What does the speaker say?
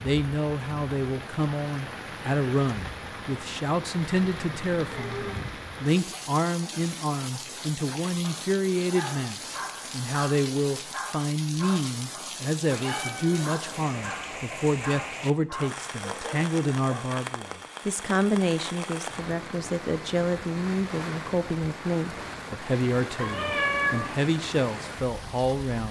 They know how they will come on at a run, with shouts intended to terrify them, linked arm in arm into one infuriated mass, and how they will find means, as ever, to do much harm before death overtakes them, tangled in our barbed wire. This combination gives the requisite agility needed in coping with me. Of heavy artillery and heavy shells fell all round.